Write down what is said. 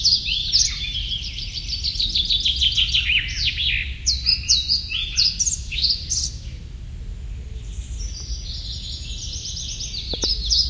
(no speech)